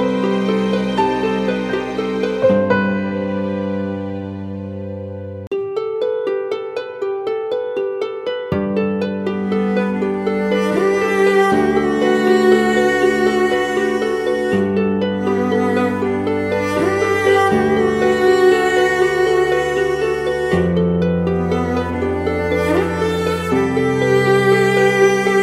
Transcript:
(no speech)